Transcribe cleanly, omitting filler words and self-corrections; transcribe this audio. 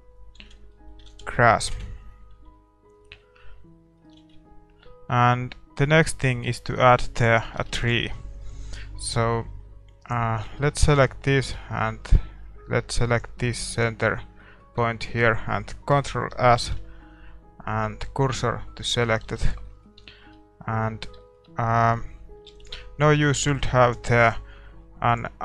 grass. And the next thing is to add there a tree. So let's select this and let's select this center point here and Ctrl S and cursor to select it. And now you should have there an